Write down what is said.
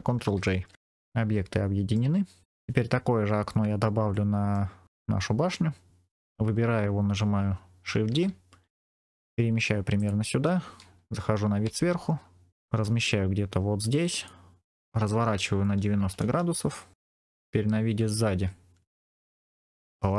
Ctrl-J. Объекты объединены. Теперь такое же окно я добавлю на нашу башню. Выбираю его, нажимаю Shift-D. Перемещаю примерно сюда. Захожу на вид сверху. Размещаю где-то вот здесь. Разворачиваю на 90 градусов. Теперь на виде сзади.